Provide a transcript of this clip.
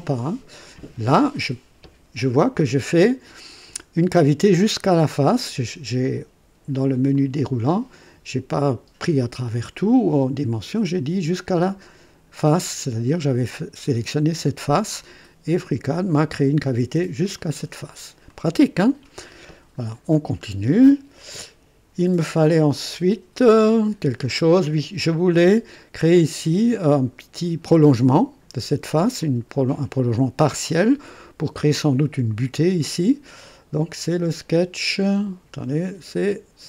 pas. Là, je vois que je fais une cavité jusqu'à la face. Dans le menu déroulant, je n'ai pas pris à travers tout en dimension, j'ai dit jusqu'à la face, c'est-à-dire j'avais sélectionné cette face et FreeCAD m'a créé une cavité jusqu'à cette face. Pratique, hein? Voilà, on continue. Il me fallait ensuite quelque chose, oui, je voulais créer ici un petit prolongement de cette face, un prolongement partiel pour créer sans doute une butée ici. Donc c'est le sketch, attendez, c'est